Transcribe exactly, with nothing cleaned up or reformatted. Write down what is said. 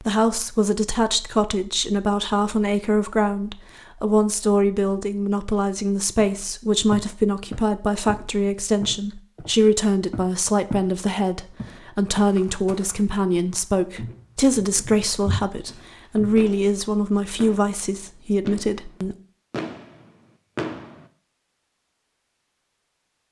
The house was a detached cottage in about half an acre of ground, a one-storey building monopolising the space which might have been occupied by factory extension. She returned it by a slight bend of the head, and turning toward his companion, spoke. "'Tis a disgraceful habit, and really is one of my few vices," he admitted.